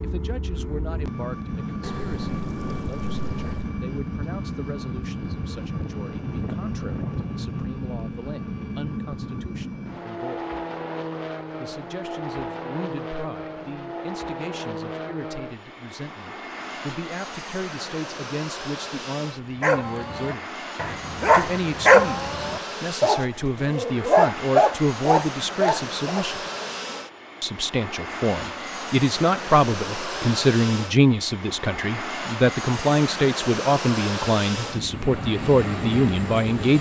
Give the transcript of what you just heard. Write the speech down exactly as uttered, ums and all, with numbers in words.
If the judges were not embarked in a conspiracy with the legislature, they would pronounce the resolutions of such a majority to be contrary to the supreme law of the land, unconstitutional, and void. The suggestions of wounded pride, the instigations of irritated resentment, would be apt to carry the states against which the arms of the Union were exerted to any extreme necessary to avenge the affront or to avoid the disgrace of submission. Substantial form. It is not probable, considering the genius of this country, that the complying states would often be inclined to support the authority of the Union by engaging